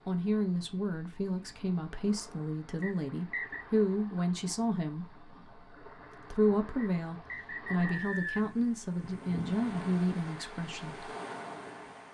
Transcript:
On hearing this word, Felix came up hastily to the lady, who, when she saw him, threw up her veil, and I beheld a countenance of angelic beauty and expression.